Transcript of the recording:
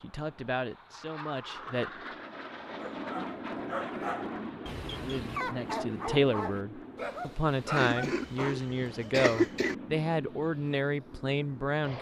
She talked about it so much that she lived next to the Taylorbird. Upon a time, years and years ago, they had ordinary plain brown